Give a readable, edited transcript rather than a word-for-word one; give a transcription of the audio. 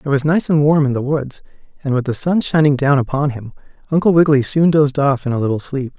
It was nice and warm in the woods, and with the sun shining down upon him, Uncle Wiggily soon dozed off in a little sleep.